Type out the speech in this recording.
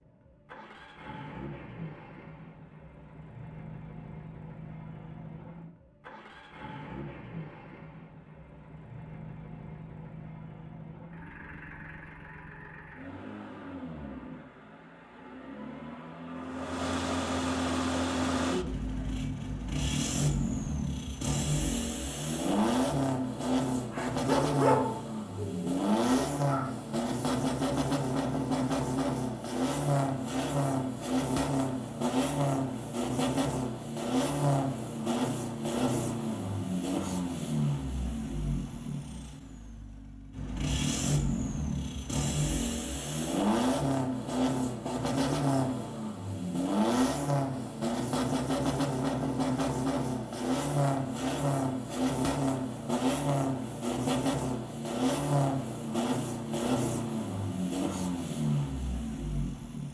(no speech)